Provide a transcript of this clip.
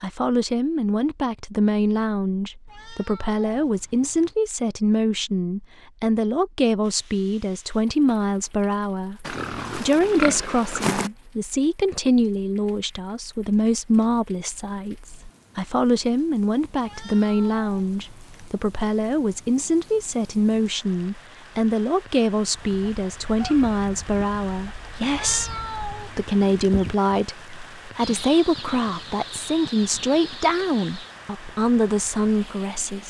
I followed him and went back to the main lounge. The propeller was instantly set in motion, and the log gave our speed as 20 miles per hour. During this crossing, the sea continually launched us with the most marvelous sights. I followed him and went back to the main lounge. The propeller was instantly set in motion, and the log gave our speed as 20 miles per hour. "Yes," the Canadian replied. "A disabled craft that's sinking straight down, up under the sun caresses."